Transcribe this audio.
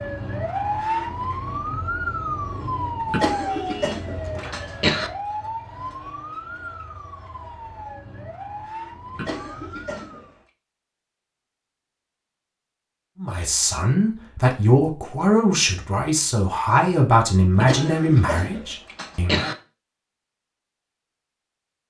My son, that your quarrel should rise so high about an imaginary marriage?